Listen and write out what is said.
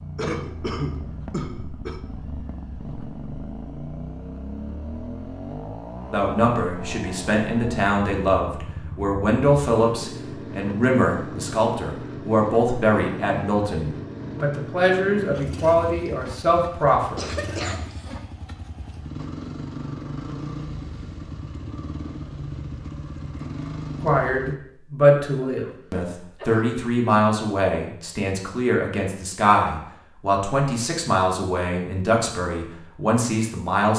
That number should be spent in the town they loved, where Wendell Phillips and Rimmer, the sculptor, who are both buried at Milton. But the pleasures of equality are self-proffered. Required but to live. 33 miles away stands clear against the sky, while 26 miles away in Duxbury, one sees the miles